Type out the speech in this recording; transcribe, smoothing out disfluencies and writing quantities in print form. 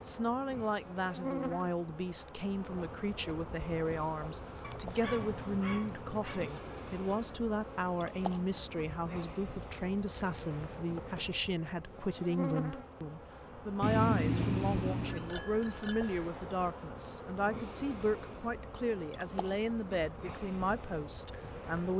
Snarling like that of a wild beast came from the creature with the hairy arms, together with renewed coughing. It was to that hour a mystery how his group of trained assassins, the Hashishin, had quitted England. But my eyes, from long watching, were grown familiar with the darkness, and I could see Burke quite clearly as he lay in the bed between my post and the